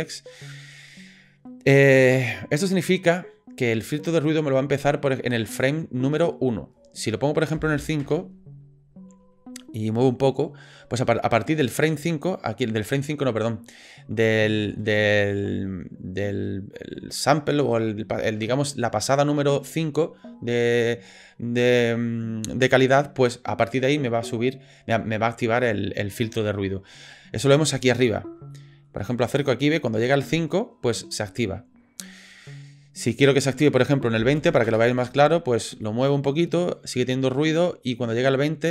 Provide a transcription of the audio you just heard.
Esto significa que el filtro de ruido me lo va a empezar en el frame número 1. Si lo pongo, por ejemplo, en el 5 y muevo un poco, pues a partir del frame 5, aquí del frame 5, no, perdón, del sample o digamos la pasada número 5 de calidad, pues a partir de ahí me va a subir, me va a activar el filtro de ruido. Eso lo vemos aquí arriba. Por ejemplo, acerco aquí, ve, cuando llega al 5, pues se activa. Si quiero que se active, por ejemplo, en el 20, para que lo veáis más claro, pues lo muevo un poquito, sigue teniendo ruido y cuando llega al 20